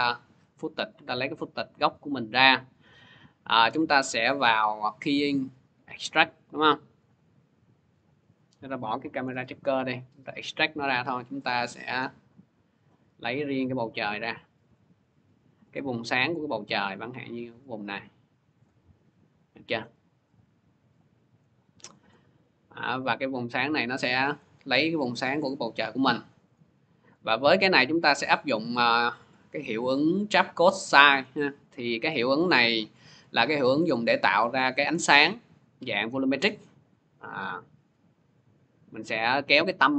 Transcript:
phút tịch. Chúng ta lấy cái phút tịch gốc của mình ra. Chúng ta sẽ vào keying extract, đúng không? Chúng ta bỏ cái camera checker đi, chúng ta extract nó ra thôi. Chúng ta sẽ lấy riêng cái bầu trời ra, cái vùng sáng của cái bầu trời, chẳng hạn như vùng này, được chưa? Và cái vùng sáng này nó sẽ lấy cái vùng sáng của cái bầu trời của mình. Và với cái này chúng ta sẽ áp dụng cái hiệu ứng trap code size ha. Thì cái hiệu ứng này là cái hiệu ứng dùng để tạo ra cái ánh sáng dạng volumetric. Mình sẽ kéo cái tâm